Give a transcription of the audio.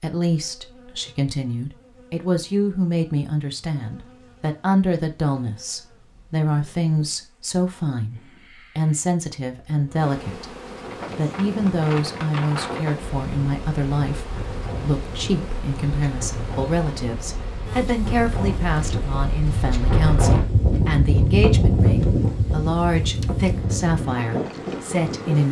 At least, she continued, it was you who made me understand that under the dullness there are things so fine and sensitive and delicate that even those I most cared for in my other life look cheap in comparison. Relatives had been carefully passed upon in family council, and the engagement ring, a large, thick sapphire set in